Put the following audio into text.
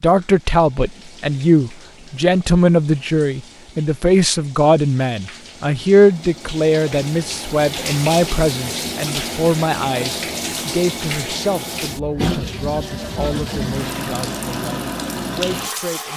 Dr. Talbot, and you, gentlemen of the jury, in the face of God and man, I here declare that Mrs. Webb, in my presence and before my eyes, gave to herself the blow which has robbed us all of the most valuable life. Straight